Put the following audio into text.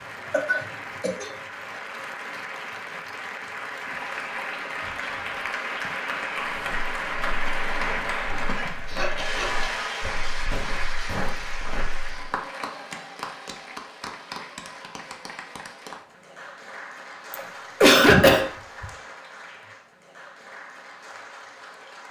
(no speech)